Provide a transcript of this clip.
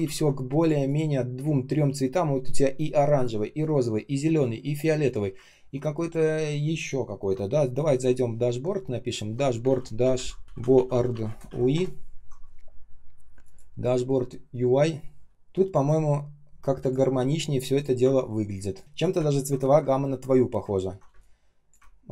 и все к более-менее 2-3 цветам. Вот у тебя и оранжевый, и розовый, и зеленый, и фиолетовый, и какой-то еще какой-то, да. Давайте зайдем в дашборд, напишем дашборд UI. Дашборд UI. Тут, по-моему, как-то гармоничнее все это дело выглядит. Чем-то даже цветовая гамма на твою похожа.